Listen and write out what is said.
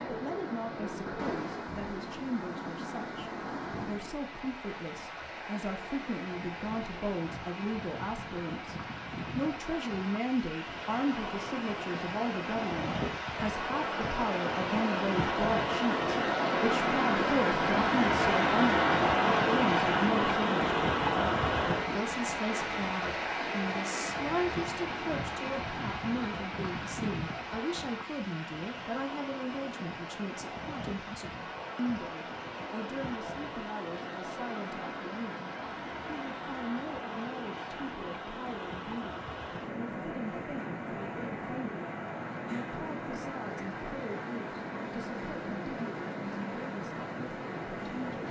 But let it not be supposed that his chambers were such, or so comfortless, as are frequently the gaunt abodes of legal aspirants. No treasury mandate, armed with the signatures of all the government, has half the power of one of those broad sheets, which fly forth from whence so unlike owns with no signature. Was his face clouded, and the slightest approach to a pout might have been seen. I wish I could, my dear, but I have an engagement which makes it quite impossible. Indeed, or during the sleepy hours of a silent afternoon, he would find no acknowledged temper of power and beauty, no fitting fame for the great Thunderer, no proud facades and pillared roofs to support the dignity of his greatest uplifting pretender.